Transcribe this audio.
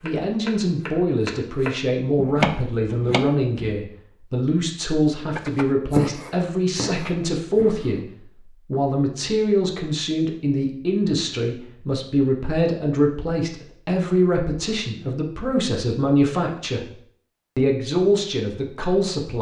The engines and boilers depreciate more rapidly than the running gear. The loose tools have to be replaced every second to fourth year, while the materials consumed in the industry must be repaired and replaced at every repetition of the process of manufacture. The exhaustion of the coal supply